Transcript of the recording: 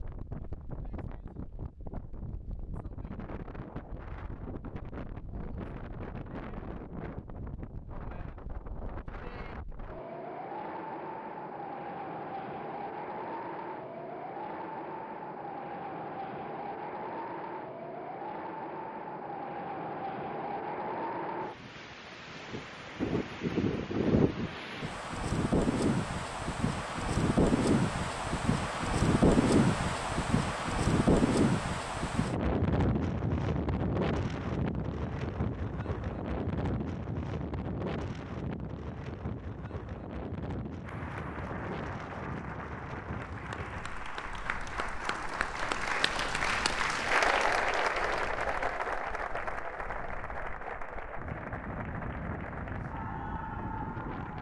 (no speech)